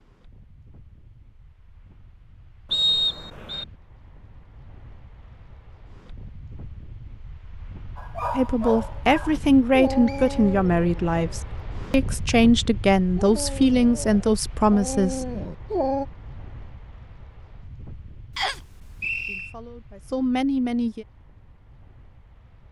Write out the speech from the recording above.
Capable of everything great and good in your married lives. We exchanged again those feelings and those promises. Being followed by so many years.